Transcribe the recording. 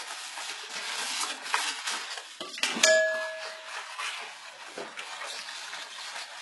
(no speech)